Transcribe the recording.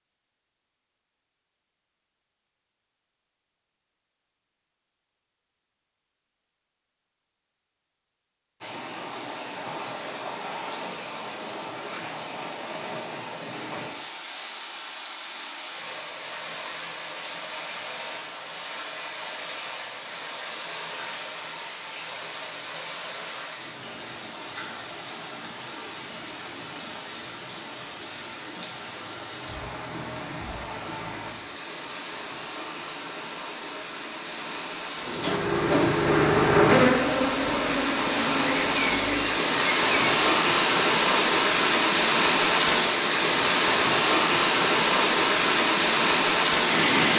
(no speech)